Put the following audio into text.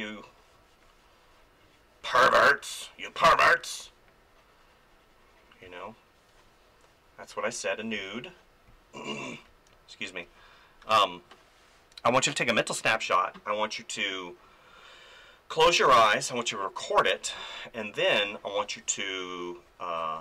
You perverts! You perverts! You know? That's what I said, a nude. Excuse me. I want you to take a mental snapshot. I want you to close your eyes. I want you to record it. And then I want you to